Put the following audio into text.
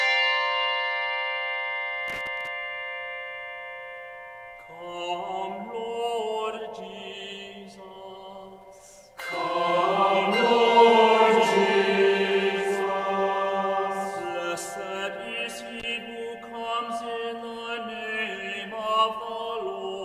(no speech)